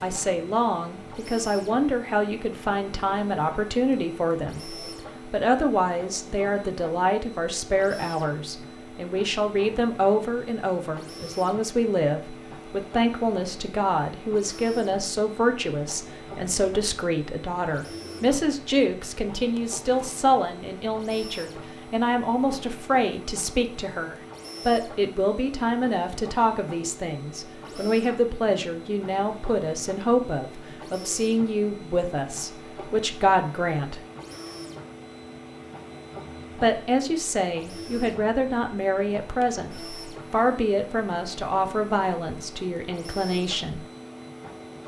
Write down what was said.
I say long because I wonder how you could find time and opportunity for them. But otherwise, they are the delight of our spare hours, and we shall read them over and over as long as we live, with thankfulness to God, who has given us so virtuous and so discreet a daughter. Mrs. Jewkes continues still sullen and ill-natured, and I am almost afraid to speak to her. But it will be time enough to talk of these things, when we have the pleasure you now put us in hope of seeing you with us, which God grant. But as you say, you had rather not marry at present. Far be it from us to offer violence to your inclination.